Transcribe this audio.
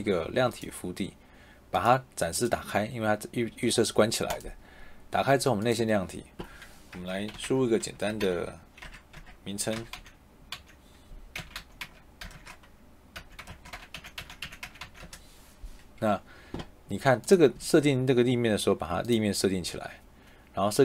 一个量体幅地，把它展示打开，因为它预设是关起来的。打开之后，我们内线量体，我们来输入一个简单的名称。那你看这个设定这个立面的时候，把它立面设定起来，然后